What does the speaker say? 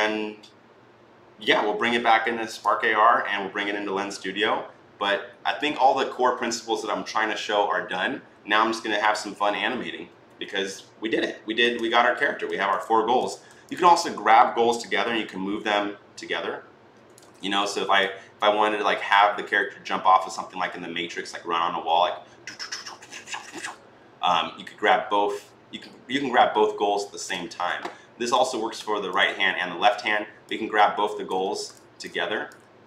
And yeah, we'll bring it back into Spark AR and we'll bring it into Lens Studio. But I think all the core principles that I'm trying to show are done. Now I'm just going to have some fun animating because we did it. We got our character. We have our 4 goals. You can also grab goals together and you can move them together. You know, so if I wanted to like have the character jump off of something like in the Matrix, like run on a wall, like you could grab both. You can grab both goals at the same time. This also works for the right hand and the left hand. We can grab both the goals together.